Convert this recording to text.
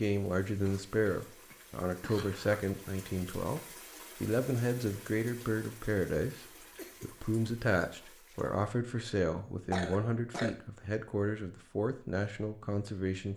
game larger than the sparrow. On October 2nd, 1912, 11 heads of greater bird of paradise, with plumes attached, were offered for sale within 100 feet of the headquarters of the 4th National Conservation